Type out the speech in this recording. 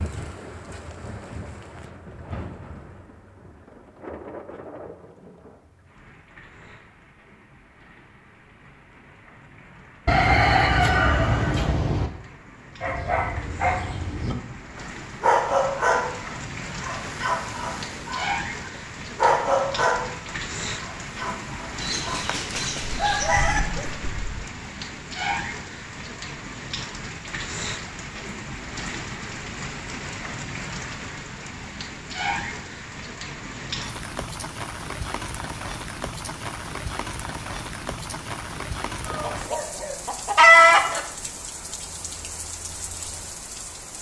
(no speech)